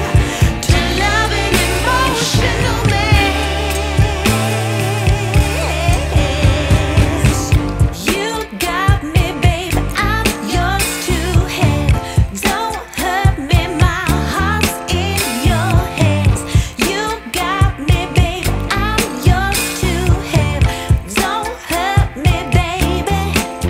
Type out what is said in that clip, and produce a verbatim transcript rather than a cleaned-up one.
(no speech)